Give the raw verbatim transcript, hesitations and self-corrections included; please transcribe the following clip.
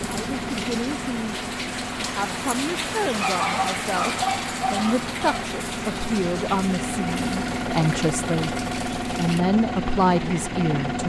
eigentlich genießen, have some returns on myself when the Duchess appeared on the scene anxiously, and then applied his ear to